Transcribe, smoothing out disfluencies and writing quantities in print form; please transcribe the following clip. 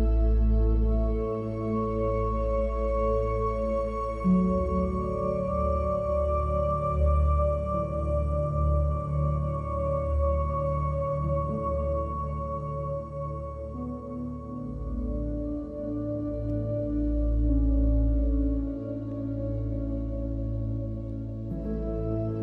(no speech)